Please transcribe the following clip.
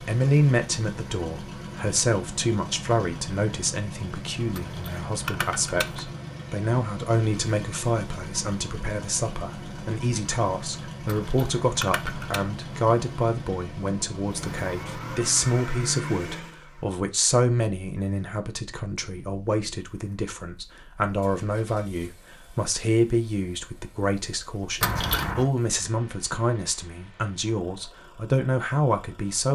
Emmeline met him at the door, herself too much flurried to notice anything peculiar in her husband's aspect. They now had only to make a fireplace and to prepare the supper, an easy task. The reporter got up and, guided by the boy, went towards the cave. This small piece of wood, of which so many in an inhabited country are wasted with indifference and are of no value, must here be used with the greatest caution. All Mrs. Mumford's kindness to me, and yours, I don't know how I could be so